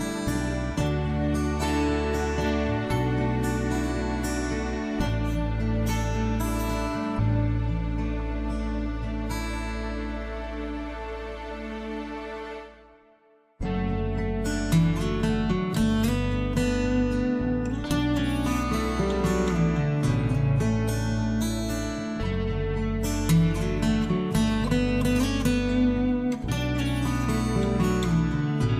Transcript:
(no speech)